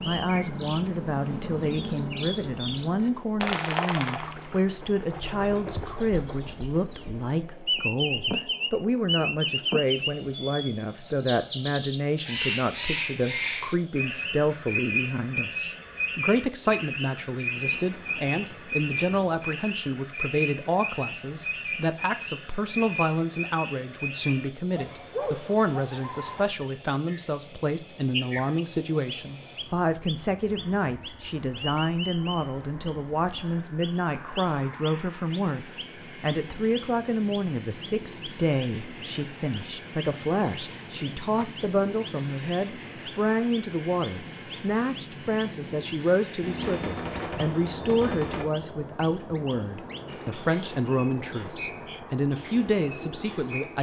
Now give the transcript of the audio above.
My eyes wandered about until they became riveted on one corner of the room, where stood a child's crib which looked like gold. But we were not much afraid when it was light enough so that imagination could not picture them creeping stealthily behind us. Great excitement naturally existed, and, in the general apprehension which pervaded all classes, that acts of personal violence and outrage would soon be committed, the foreign residents especially found themselves placed in an alarming situation. 5 consecutive nights she designed and modeled until the watchman's midnight cry drove her from work, and at 3 o'clock in the morning of the 6th day she finished. Like a flash, she tossed the bundle from her head, sprang into the water, snatched Frances as she rose to the surface, and restored her to us without a word. The French and Roman truce, and in a few days subsequently